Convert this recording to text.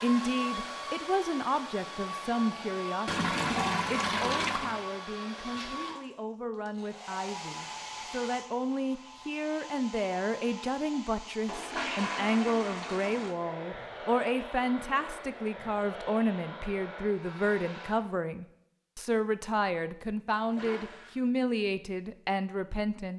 Indeed, it was an object of some curiosity, its old tower being completely overrun with ivy, so that only here and there a jutting buttress, an angle of gray wall, or a fantastically carved ornament peered through the verdant covering. Sir retired, confounded, humiliated, and repentant.